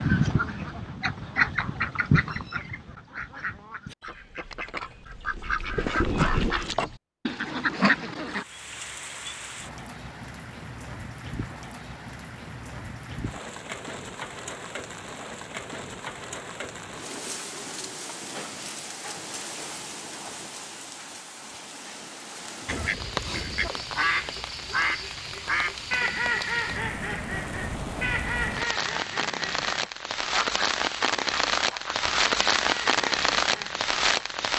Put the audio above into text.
(no speech)